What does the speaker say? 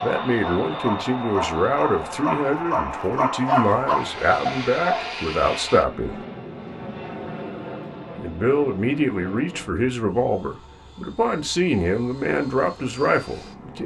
That made one continuous route of 322 miles out and back without stopping. And Bill immediately reached for his revolver, but upon seeing him, the man dropped his rifle.